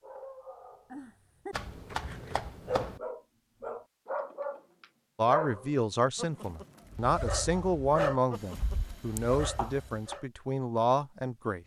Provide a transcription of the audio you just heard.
Law reveals our sinfulness, not a single one among them who knows the difference between law and grace.